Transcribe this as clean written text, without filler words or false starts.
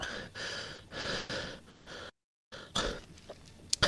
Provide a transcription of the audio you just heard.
(no speech)